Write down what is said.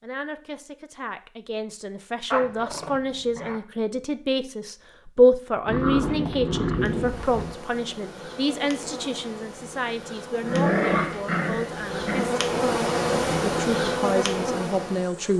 An anarchistic attack against an official thus furnishes an accredited basis both for unreasoning hatred and for prompt punishment. These institutions and societies were not therefore called anarchistic. The true Kaiser's and Hobnail True